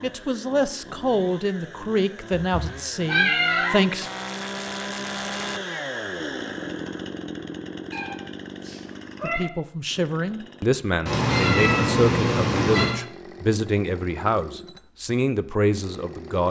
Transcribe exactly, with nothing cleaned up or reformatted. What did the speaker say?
It was less cold in the creek than out at sea, thanks to people from shivering. This meant they made a circuit of the village, visiting every house, singing the praises of the god